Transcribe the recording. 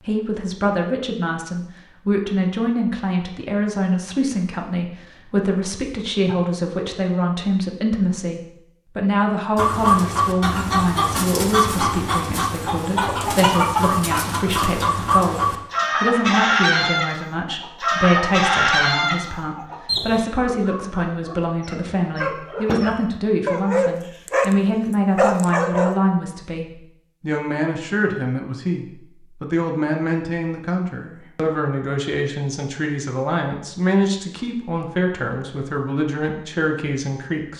He, with his brother Richard Marston, worked an adjoining claim to the Arizona Sluicing Company, with the respected shareholders of which they were on terms of intimacy. But now the whole column of sworn compliance who were always prospecting, as they called it, that is, looking out for fresh patches of gold. He doesn't like you and Jim over much. Bad taste, I tell him, on his part. But I suppose he looks upon you as belonging to the family. There was nothing to do, for one thing, and we hadn't made up our mind what our line was to be. The young man assured him it was he, but the old man maintained the contrary. Clever negotiations and treaties of alliance managed to keep on fair terms with her belligerent Cherokees and Creeks.